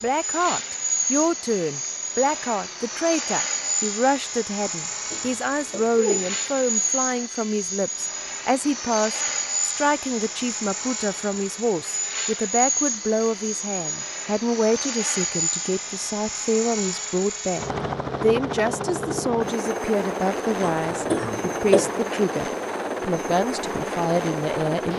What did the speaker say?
Blackheart, your turn. Blackheart, the traitor. He rushed at Haddon, his eyes rolling and foam flying from his lips, as he passed, striking the chief Maputa from his horse with a backward blow of his hand. Haddon waited a second to get the sight fair on his broad back. Then, just as the soldiers appeared above the rise, he pressed the trigger. A couple of guns to be fired in the air in